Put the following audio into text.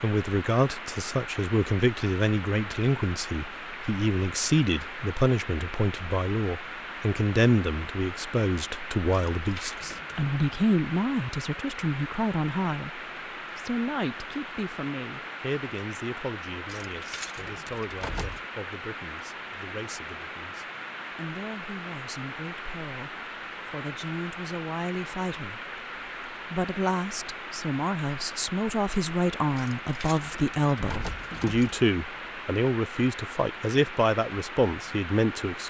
and with regard to such as were convicted of any great delinquency, he even exceeded the punishment appointed by law, and condemned them to be exposed to wild beasts. And when he came nigh to Sir Tristram, he cried on high, "Sir Knight, keep thee from me." Here begins the apology of Nennius, the historic writer of the Britons, of the race of the Britons. And there he was in great peril, for the giant was a wily fighter. But at last Sir Marhaus smote off his right arm above the elbow. And you too. And they all refused to fight, as if by that response he had meant to exclude